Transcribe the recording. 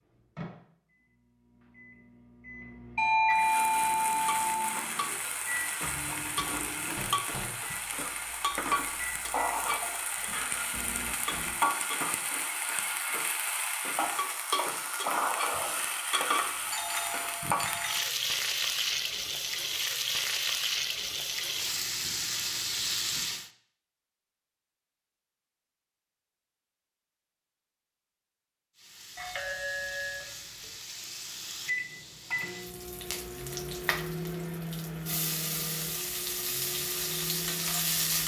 (no speech)